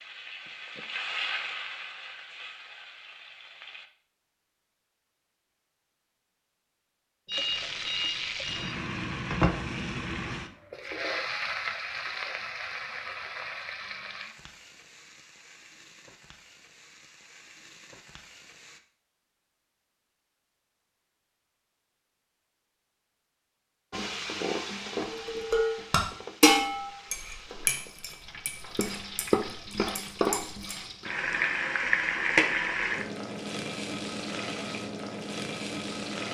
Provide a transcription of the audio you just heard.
(no speech)